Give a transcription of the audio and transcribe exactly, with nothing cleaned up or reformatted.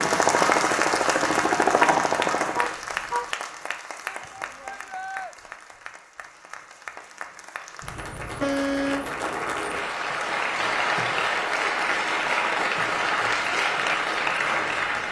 (no speech)